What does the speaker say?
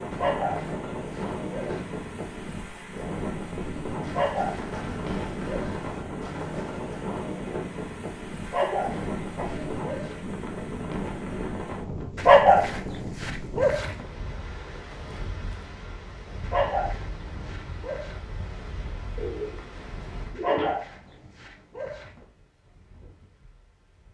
(no speech)